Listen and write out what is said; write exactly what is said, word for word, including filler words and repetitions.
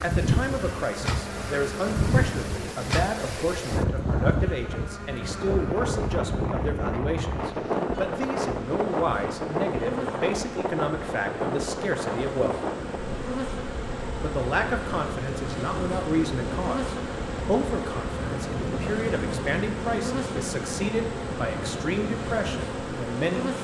At the time of a crisis, there is unquestionably a bad apportionment of productive agents and a still worse adjustment of their valuations. But these in no wise negative the basic economic fact of the scarcity of wealth. But the lack of confidence is not without reason and cause. Overconfidence in the period of expanding prices is succeeded by extreme depression when many